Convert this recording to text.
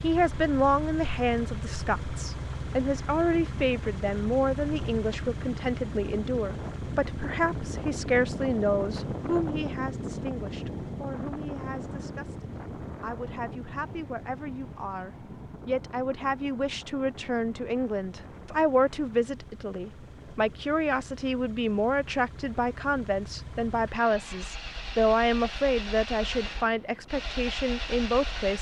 He has been long in the hands of the Scots, and has already favoured them more than the English will contentedly endure. But perhaps he scarcely knows whom he has distinguished, or whom he has disgusted. I would have you happy wherever you are, yet I would have you wish to return to England. If I were to visit Italy, my curiosity would be more attracted by convents than by palaces, though I am afraid that I should find expectation in both places